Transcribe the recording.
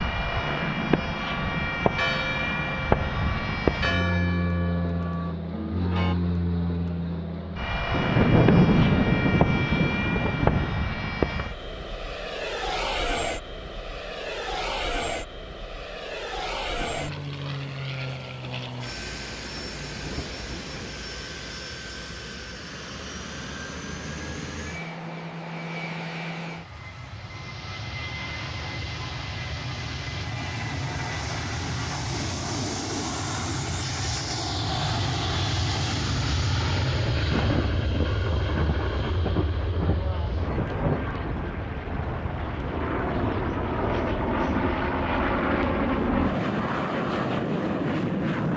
(no speech)